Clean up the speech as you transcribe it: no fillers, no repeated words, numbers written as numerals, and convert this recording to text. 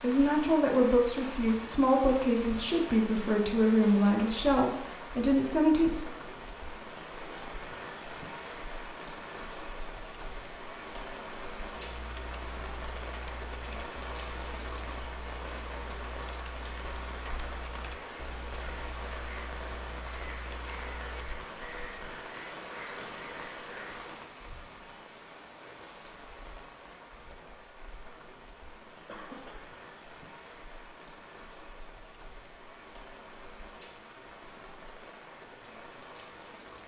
It is natural that where books are few, small bookcases should be preferred to a room lined with shelves, and in the 17th